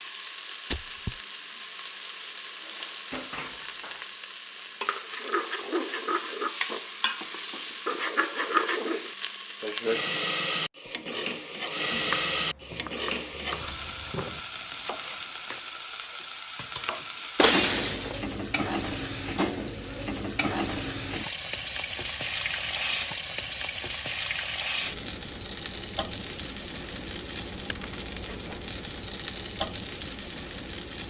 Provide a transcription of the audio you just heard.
(no speech)